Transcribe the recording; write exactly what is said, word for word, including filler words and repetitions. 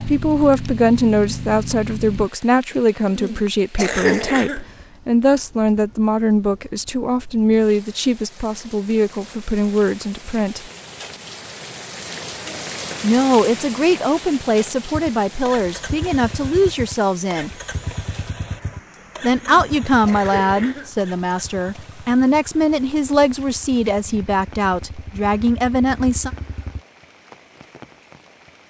People who have begun to notice the outside of their books naturally come to appreciate paper and type, and thus learn that the modern book is too often merely the cheapest possible vehicle for putting words into print. No, it's a great open place supported by pillars, big enough to lose yourselves in. Then out you come, my lad, said the master, and the next minute his legs were seed as he backed out, dragging evidently some...